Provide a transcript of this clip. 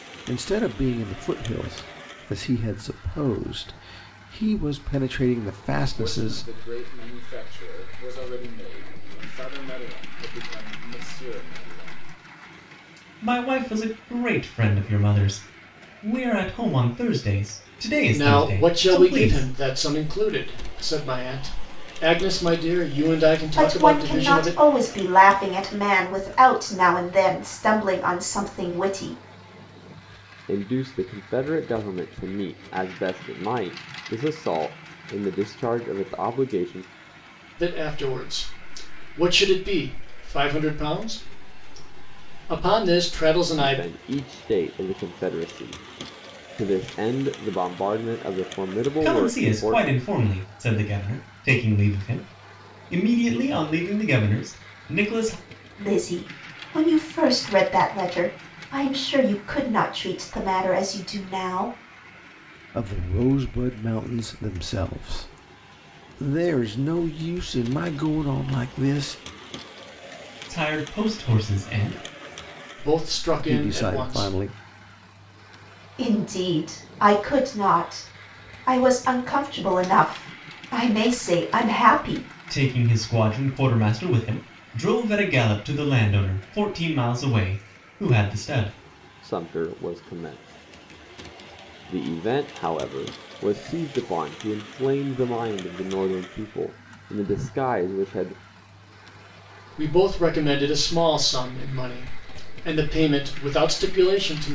Instead of being in the foothills, as he had supposed, he was penetrating the fastnesses. The great manufacturer was already made, and Father Madeleine had become Monsieur Madeleine. My wife was a great friend of your mother's. We're at home on Thursdays. Today is Thursday. Now, what shall we give him that's unincluded? Said my aunt. Agnes, my dear, you and I can talk about division of it. But one cannot always be laughing at man without now and then stumbling on something witty. Induce the Confederate government to meet, as best it might, this assault in the discharge of its obligation. Then afterwards, what should it be? 500 pounds? Upon this, Traddles and I defend each state of the Confederacy. To this end, the bombardment of the formidable Come and see us quite informally, said the governor, taking leave of him. Immediately on leaving the governor's, Nicholas... Lizzie, when you first read that letter, I am sure you could not treat the matter as you do now. Of the Rosebud Mountains themselves. There's no use in my going on like this. Tired post horses, and... Both struck in at once. Finally. Indeed, I could not. I was uncomfortable enough. I may say unhappy. Taking his squadron quartermaster with him, drove at a gallop to the landowner, 14 miles away, who had the stud. Sumter was commenced. The event, however, was seized upon to inflame the mind of the northern people in the disguise which had... We both recommended a small sum in money, and the payment without stipulation to